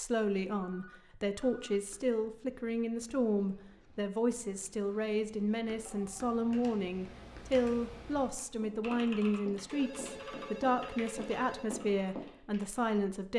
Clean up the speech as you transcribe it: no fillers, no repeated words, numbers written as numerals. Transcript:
slowly on, their torches still flickering in the storm, their voices still raised in menace and solemn warning, till, lost amid the windings in the streets, the darkness of the atmosphere, and the silence of